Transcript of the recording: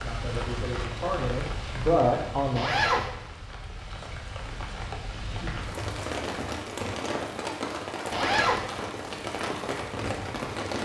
Not that everybody's a part of it, but on the